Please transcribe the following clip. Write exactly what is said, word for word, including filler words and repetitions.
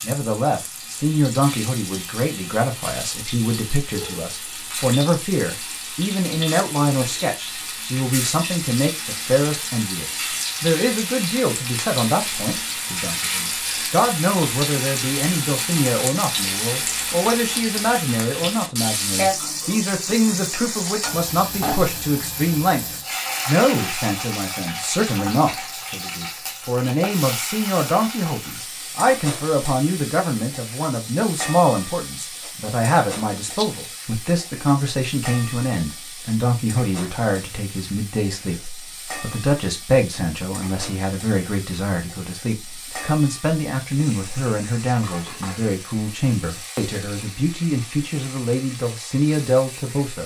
Nevertheless, seeing your Don Quixote would greatly gratify us if you would depict her to us, for never fear, even in an outline or sketch, she will be something to make the fairest envious. There is a good deal to be said on that point, said Don Quixote. God knows whether there be any Dulcinea or not in the world, or whether she is imaginary or not imaginary. Yes. These are things the proof of which must not be pushed to extreme length. No, Sancho, my friend, certainly not, said the Duke. For in the name of Señor Don Quixote, I confer upon you the government of one of no small importance, that I have at my disposal. With this the conversation came to an end, and Don Quixote retired to take his midday sleep. But the Duchess begged Sancho, unless he had a very great desire to go to sleep, to come and spend the afternoon with her and her damsels in a very cool chamber, say to her the beauty and features of the lady Dulcinea del Toboso,